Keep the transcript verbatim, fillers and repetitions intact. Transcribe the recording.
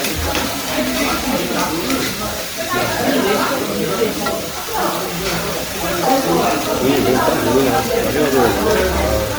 (no speech)